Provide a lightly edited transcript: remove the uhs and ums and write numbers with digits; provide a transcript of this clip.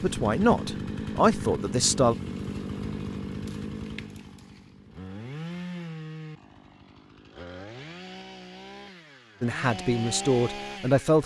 But why not? I thought that this style... had been restored, and I felt